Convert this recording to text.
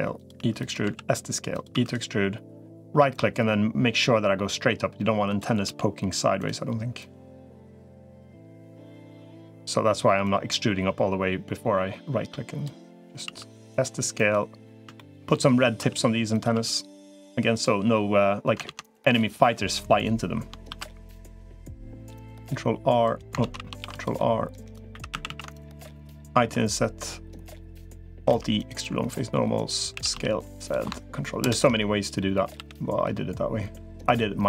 E to extrude, S to scale, E to extrude, right click, and then make sure that I go straight up. You don't want antennas poking sideways, I don't think. So that's why I'm not extruding up all the way before I right click, and just S to scale. Put some red tips on these antennas again, so no like enemy fighters fly into them. Control R, Control R, I to inset, Alt E, extrude long face normals, scale Z, control. There's so many ways to do that. Well, I did it that way. I did it